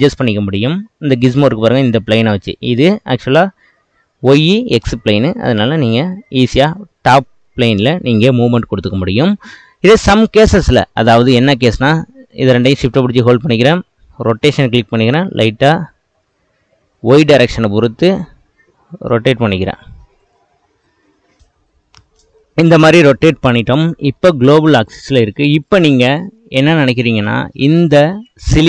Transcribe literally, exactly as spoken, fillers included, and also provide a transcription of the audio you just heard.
Adjust பண்ணிக்க முடியும். இந்த கிஸ்மோ இருக்குது பாருங்கள், இந்த பிளைனை வச்சு. இது ஆக்சுவலாக ஒய் எக்ஸ் பிளைனு, அதனால் நீங்கள் ஈஸியாக டாப் பிளைனில் நீங்கள் மூவ்மெண்ட் கொடுத்துக்க முடியும். இதே சம் கேசஸில், அதாவது என்ன கேஸ்னால், இது ரெண்டையும் ஷிஃப்ட்டை பிடிச்சி ஹோல்ட் பண்ணிக்கிறேன், ரொட்டேஷன் கிளிக் பண்ணிக்கிறேன், லைட்டாக ஒய் டைரெக்ஷனை பொறுத்து ரொட்டேட் பண்ணிக்கிறேன். இந்த மாதிரி ரொட்டேட் பண்ணிட்டோம். இப்போ குளோபல் ஆக்சிஸில் இருக்குது. இப்போ நீங்கள் என்ன நினைக்கிறீங்கன்னா, இந்த சிலி